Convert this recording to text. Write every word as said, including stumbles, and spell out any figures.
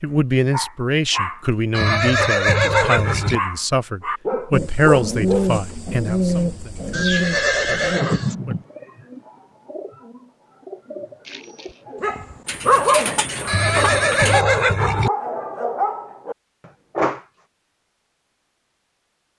It would be an inspiration could we know in detail what these pilots did and suffered, what perils they defied, and how something... What...